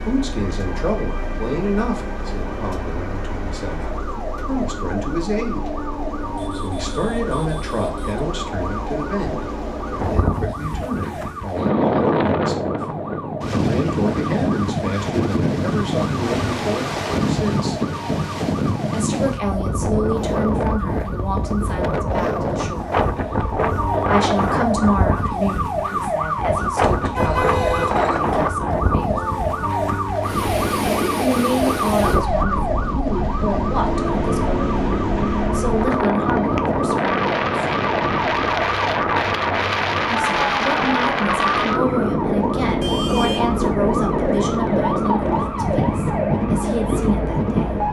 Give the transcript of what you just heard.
Coonskin's in trouble, plain enough, said Conker aloud to himself. I must run to his aid. So he started on a trot downstream to the bend, and then quickly turned, calling all over himself. I ran toward the cabins faster than I ever saw him run before or since. Mr. Brooke Elliott slowly turned from her and walked in silence back to the shore. I shall come tomorrow afternoon, he said, as he stooped to drop the very tiny kiss on her face. And the main all was wonderful. Who or what could this be? So little in harmony with her surroundings. I'm sorry, what madness had come over him, and again, before an answer rose up, the vision of Magdalen Crawford's face, as he had seen it that day.